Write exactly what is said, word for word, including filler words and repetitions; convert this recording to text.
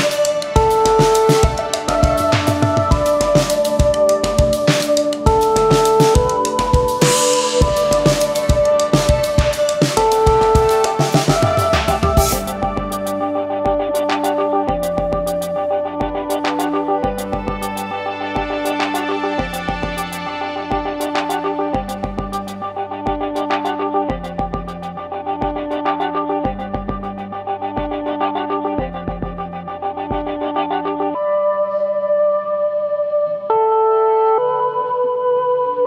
(no speech)